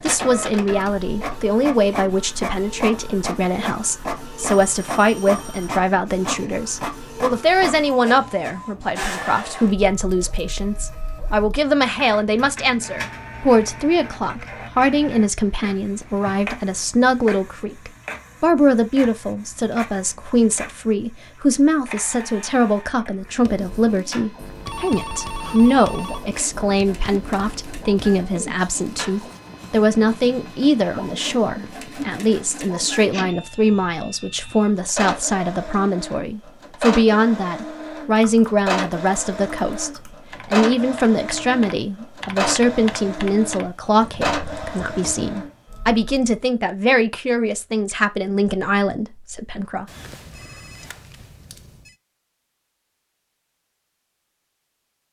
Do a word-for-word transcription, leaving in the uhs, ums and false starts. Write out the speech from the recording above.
This was, in reality, the only way by which to penetrate into Granite House, so as to fight with and drive out the intruders. "Well, if there is anyone up there," replied Pencroft, who began to lose patience, "I will give them a hail and they must answer." Towards three o'clock, Harding and his companions arrived at a snug little creek. Barbara the Beautiful stood up as Queen Set Free, whose mouth is set to a terrible cup in the trumpet of liberty. "Hang it, no," exclaimed Pencroft, thinking of his absent tooth. There was nothing either on the shore, at least in the straight line of three miles which formed the south side of the promontory, for beyond that, rising ground had the rest of the coast, and even from the extremity of the Serpentine Peninsula Claw Cape could not be seen. "I begin to think that very curious things happen in Lincoln Island," said Pencroft.